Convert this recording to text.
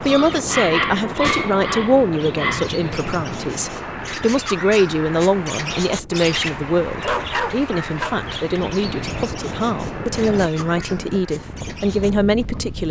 For your mother's sake, I have thought it right to warn you against such improprieties. They must degrade you in the long run in the estimation of the world, even if in fact they do not lead you to positive harm. Sitting alone writing to Edith, and giving her many particulars